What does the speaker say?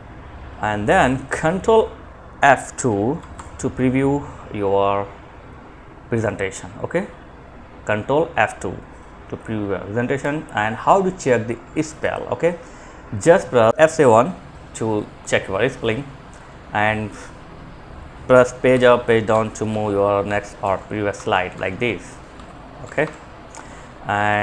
and then Control F2 to preview your presentation. Okay, Control F2 to preview your presentation. And how to check the spell? Okay, just press F7 to check your spelling, and press page up, page down to move your next or previous slide like this. Okay, and